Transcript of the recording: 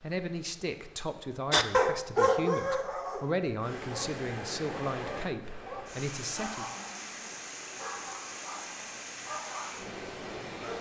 An ebony stick topped with ivory has to be humoured. Already I am considering a silk-lined cape, and it is settled.